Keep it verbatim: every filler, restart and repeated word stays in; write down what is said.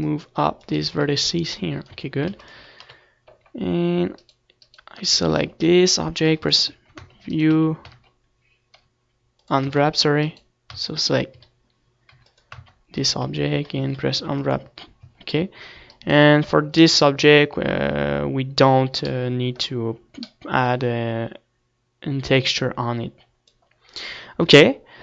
move up these vertices here. Okay, good. And I select this object, press view, unwrap, sorry. So select this object and press unwrap. Okay. And for this object, uh, we don't uh, need to add a, a texture on it. Okay.